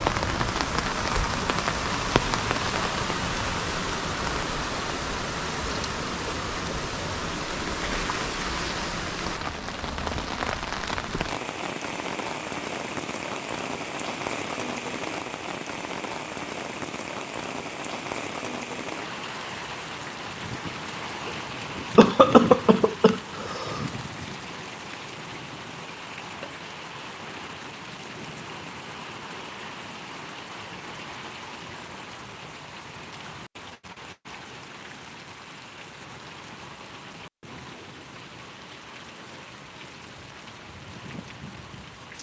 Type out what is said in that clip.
(no speech)